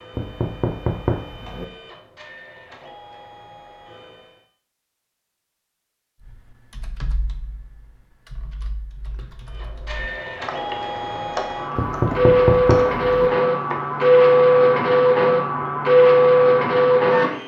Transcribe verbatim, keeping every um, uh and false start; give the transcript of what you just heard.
(no speech)